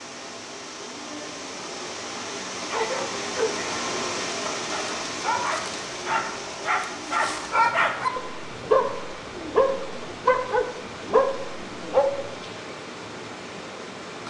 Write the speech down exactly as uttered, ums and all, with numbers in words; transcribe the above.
(no speech)